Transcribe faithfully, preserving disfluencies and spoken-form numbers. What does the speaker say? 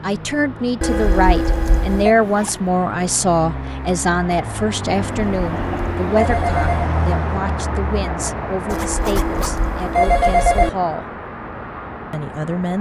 I turned me to the right, and there once more I saw, as on that first afternoon, the weathercock that watched the winds over the stables at Oldcastle Hall. Any other men?